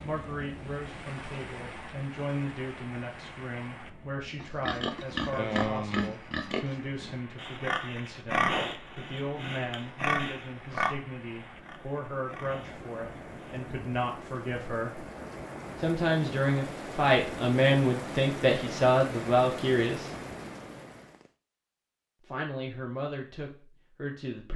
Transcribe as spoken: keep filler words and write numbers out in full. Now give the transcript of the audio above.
Marguerite rose from the table and joined the Duke in the next room, where she tried, as far as possible, to induce him to forget the incident. But the old man, wounded in his dignity, bore her a grudge for it, and could not forgive her. Sometimes during a fight, a man would think that he saw the Valkyries. Finally, her mother took her to the